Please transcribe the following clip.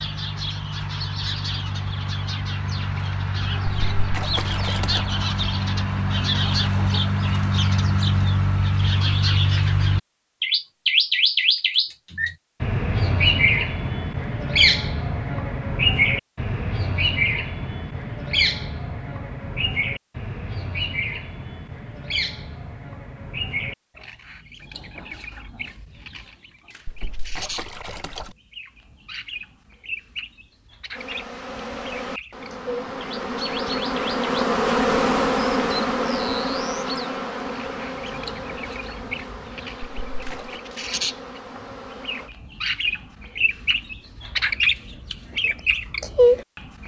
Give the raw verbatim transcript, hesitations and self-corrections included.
(no speech)